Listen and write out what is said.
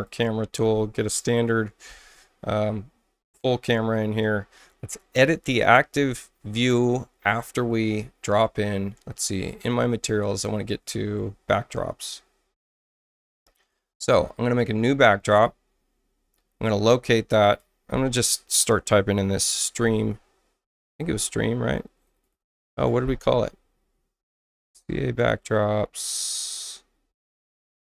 camera tool, get a standard full camera in here. Let's edit the active view after we drop in. Let's see, in my materials, I want to get to backdrops. So I'm going to make a new backdrop. I'm going to locate that. I'm going to just start typing in this stream. I think it was stream, right? Oh, what did we call it? CA backdrops.